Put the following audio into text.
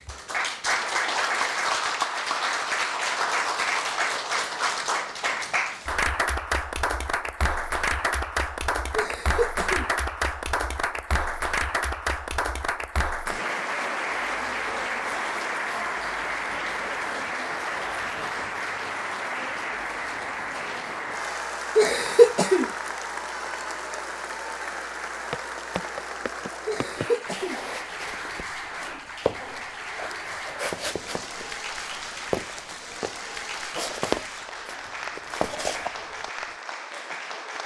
(no speech)